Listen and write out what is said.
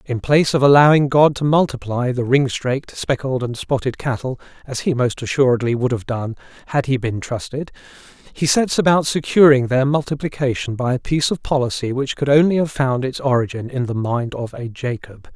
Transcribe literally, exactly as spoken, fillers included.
In place of allowing God to multiply the ring-straked, speckled and spotted cattle, as he most assuredly would have done had he been trusted, he sets about securing their multiplication by a piece of policy which could only have found its origin in the mind of a Jacob.